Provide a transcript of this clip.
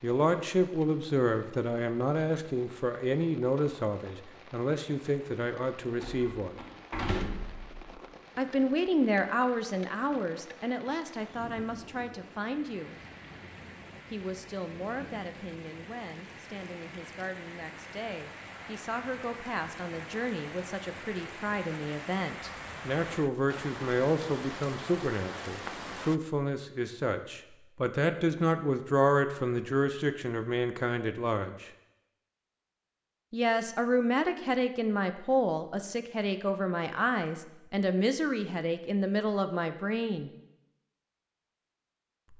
Your Lordship will observe that I am not asking for any notice of it, unless you think that I ought to receive one. I've been waiting there hours and hours, and at last I thought I must try to find you. He was still more of that opinion when, standing in his garden next day, he saw her go past on the journey with such a pretty pride in the event. Natural virtues may also become supernatural. Truthfulness is such. But that does not withdraw it from the jurisdiction of mankind at large. Yes, a rheumatic headache in my poll, a sick headache over my eyes, and a misery headache in the middle of my brain.